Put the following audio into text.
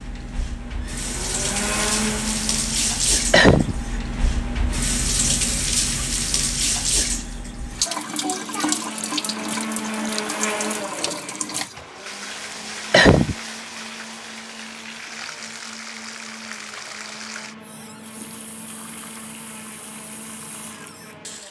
(no speech)